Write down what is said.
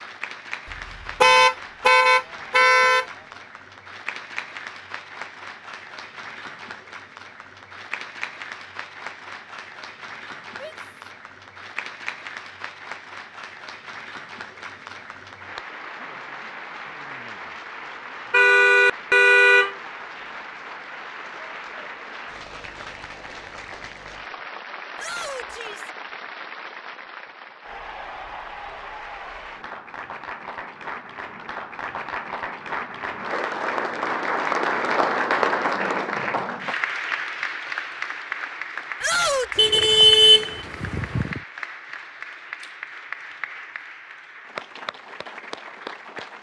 (no speech)